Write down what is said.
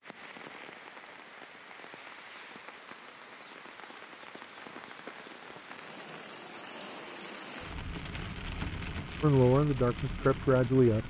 For lower, the darkness crept gradually up,